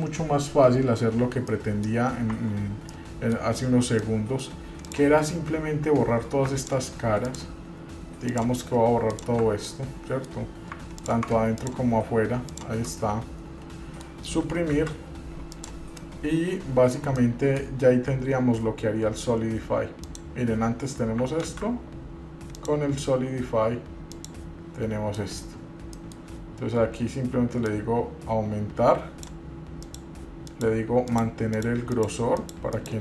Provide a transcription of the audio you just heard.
mucho más fácil hacer lo que pretendía hace unos segundos, que era simplemente borrar todas estas caras. Digamos que voy a borrar todo esto, ¿cierto? Tanto adentro como afuera. Ahí está. Suprimir. Y básicamente ya ahí tendríamos lo que haría el Solidify. Miren, antes tenemos esto. Con el Solidify tenemos esto. Entonces aquí simplemente le digo aumentar. Le digo mantener el grosor para que